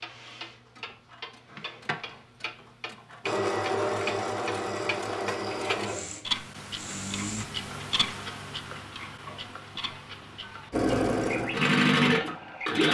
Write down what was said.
(no speech)